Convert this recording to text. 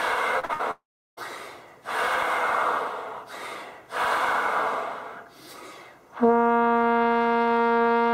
(no speech)